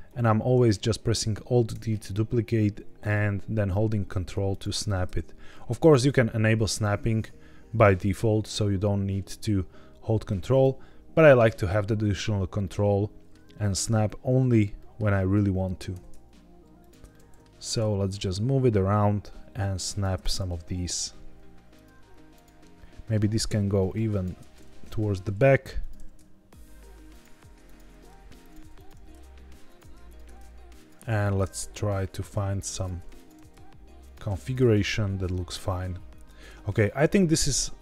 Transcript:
and I'm always just pressing Alt-D to duplicate and then holding Ctrl to snap it. Of course you can enable snapping by default, so you don't need to hold Ctrl, but I like to have the additional control and snap only when I really want to. So let's just move it around and snap some of these. Maybe this can go even towards the back. And let's try to find some configuration that looks fine. Okay, I think this is